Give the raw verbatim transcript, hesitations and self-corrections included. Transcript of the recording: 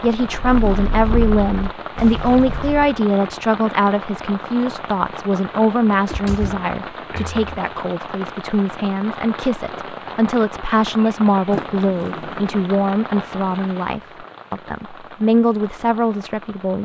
yet he trembled in every limb, and the only clear idea that struggled out of his confused thoughts was an overmastering desire to take that cold face between his hands and kiss it until its passionless marble glowed into warm and throbbing life. Them, mingled with several disreputable